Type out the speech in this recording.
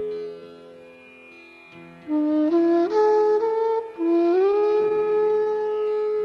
(no speech)